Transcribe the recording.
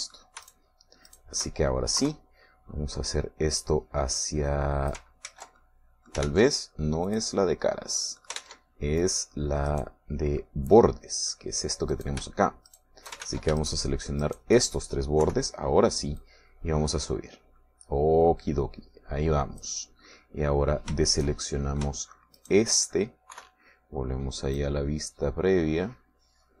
Así que ahora sí, vamos a hacer esto hacia... Tal vez no es la de caras, es la de bordes, que es esto que tenemos acá. Así que vamos a seleccionar estos 3 bordes, ahora sí, y vamos a subir. Okidoki, ahí vamos. Y ahora deseleccionamos este, volvemos ahí a la vista previa,